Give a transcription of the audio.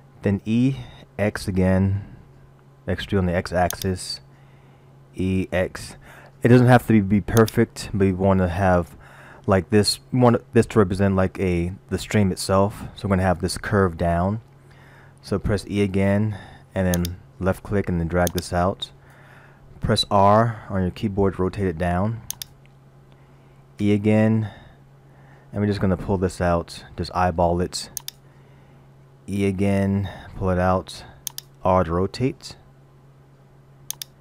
Then E, X again, X3 on the X axis, E, X. It doesn't have to be perfect, but we want to have like this, we want this to represent like the stream itself. So we're going to have this curve down. So press E again, and then left click and then drag this out. Press R on your keyboard to rotate it down. E again, and we're just going to pull this out, just eyeball it. E again, pull it out, R to rotate.